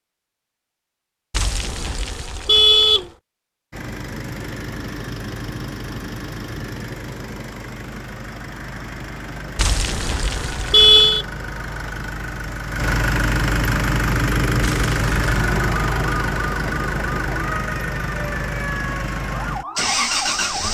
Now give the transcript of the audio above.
(no speech)